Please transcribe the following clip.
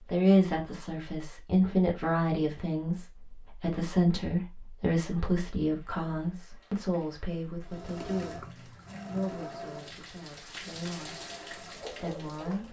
There is at the surface infinite variety of things; at the centre there is simplicity of cause. Souls pay with what they do, nobler souls decide what they are. And why?